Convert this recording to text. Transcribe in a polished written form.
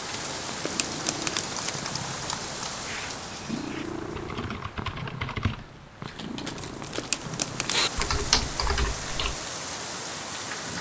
(no speech)